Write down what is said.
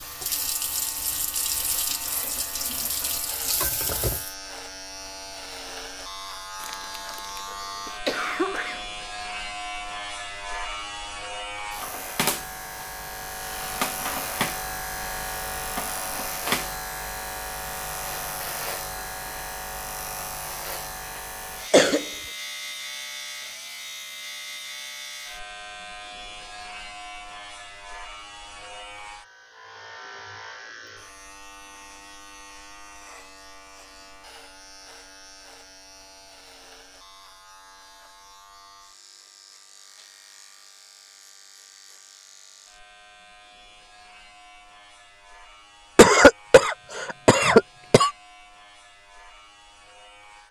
(no speech)